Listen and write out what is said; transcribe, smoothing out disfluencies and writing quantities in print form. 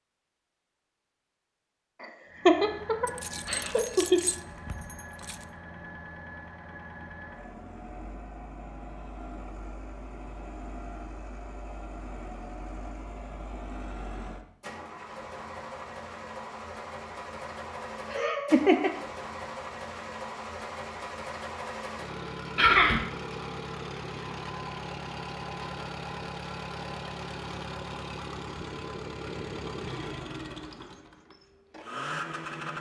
(no speech)